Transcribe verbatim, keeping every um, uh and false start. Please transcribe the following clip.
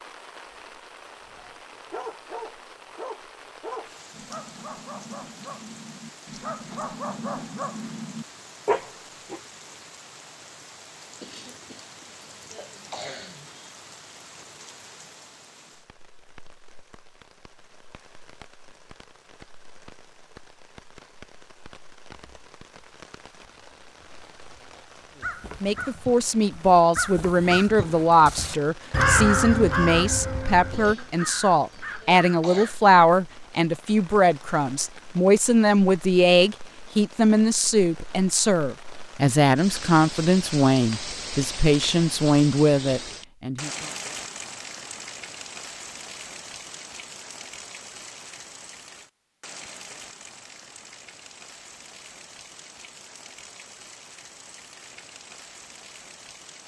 Make the force meatballs with the remainder of the lobster, seasoned with mace, pepper, and salt, adding a little flour and a few breadcrumbs. Moisten them with the egg, heat them in the soup, and serve. As Adam's confidence waned, his patience waned with it, and he...